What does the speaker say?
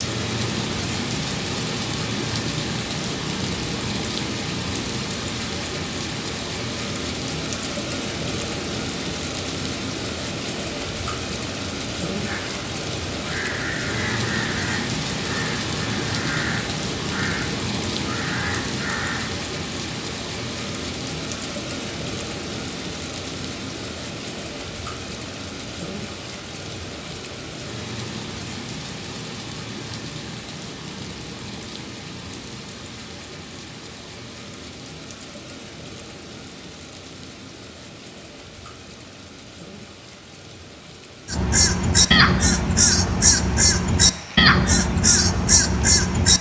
(no speech)